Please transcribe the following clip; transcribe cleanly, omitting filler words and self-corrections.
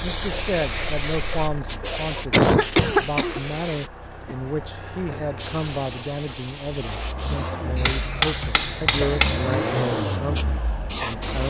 Mr. Skaggs had no qualms of conscience about the manner in which he had come by the damaging evidence against Maurice Oldham, February 11, 1920, on Clarence